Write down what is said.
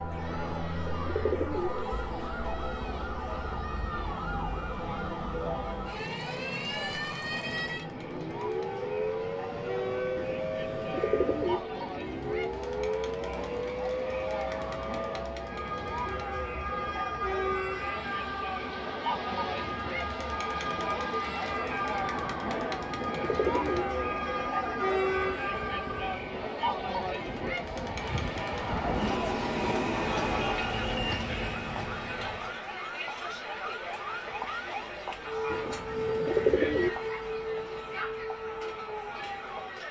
(no speech)